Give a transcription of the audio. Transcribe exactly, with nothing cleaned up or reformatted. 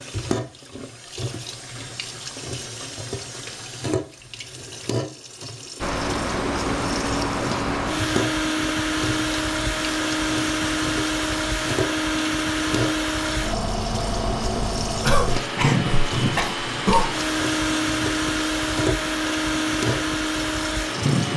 (no speech)